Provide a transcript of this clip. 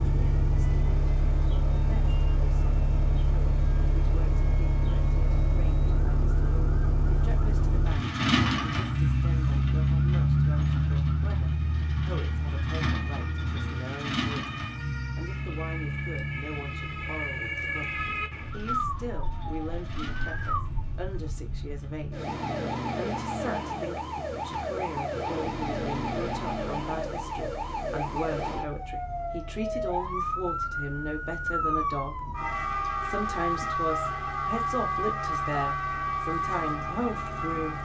Still, we learned from the preface, under 6 years of age, and it is sad to think of such a career of a boy who was being brought up on bad history and world poetry. He treated all who thwarted him no better than a dog. Sometimes 'twas, heads off, licked us there, sometimes, oh, broom.